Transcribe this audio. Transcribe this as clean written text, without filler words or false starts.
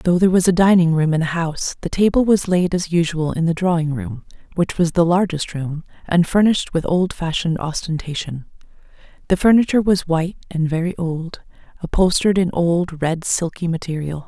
Though there was a dining room in the house, the table was laid as usual in the drawing room, which was the largest room, and furnished with old-fashioned ostentation. The furniture was white and very old, upholstered in old red silky material.